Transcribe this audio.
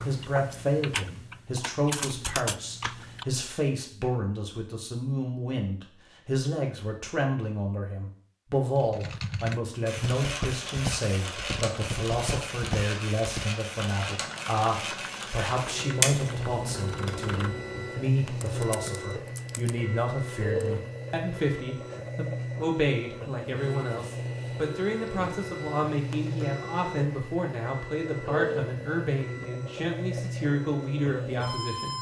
His breath failed him, his throat was parched, his face burned as with the simoom wind, his legs were trembling under him. Above all, I must let no Christian say that the philosopher dared less than the fanatic. Perhaps she might have taught something to him. Me, the philosopher. You need not have feared me. At 50, obeyed like everyone else. But during the process of lawmaking, he had often, before now, played the part of an urbane and gently satirical leader of the opposition.